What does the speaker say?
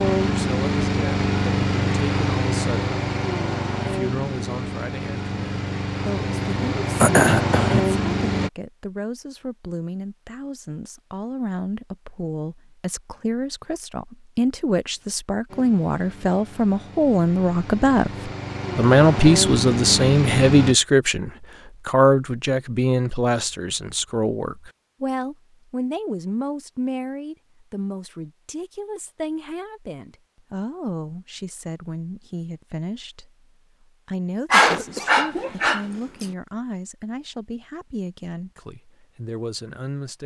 Priscilla is dead. Taken all of a sudden. The funeral is on Friday afternoon. The roses were blooming in thousands all around a pool as clear as crystal, into which the sparkling water fell from a hole in the rock above. The mantelpiece was of the same heavy description, carved with Jacobean pilasters and scroll work. Well, when they was most married, the most ridiculous thing happened. Oh, she said when he had finished. I know that this is true. I can look in your eyes, and I shall be happy again. And there was an unmistakable